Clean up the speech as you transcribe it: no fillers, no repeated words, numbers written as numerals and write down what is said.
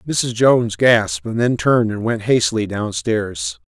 Mrs. Jones gasped and then turned and went hastily downstairs.